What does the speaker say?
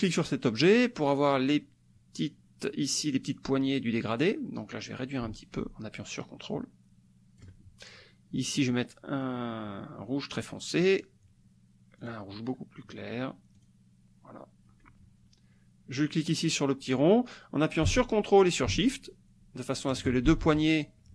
clique sur cet objet pour avoir les petites poignées du dégradé. Donc là je vais réduire un petit peu en appuyant sur CTRL. Ici je vais mettre un rouge très foncé, là un rouge beaucoup plus clair. Voilà. Je clique ici sur le petit rond en appuyant sur CTRL et sur SHIFT, de façon à ce que les deux poignées